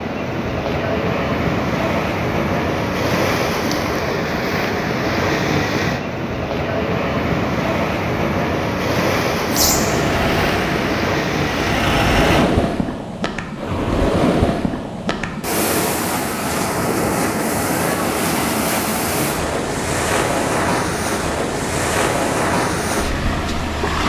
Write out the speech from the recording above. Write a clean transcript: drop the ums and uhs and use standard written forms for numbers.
(no speech)